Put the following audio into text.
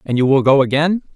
And you will go again?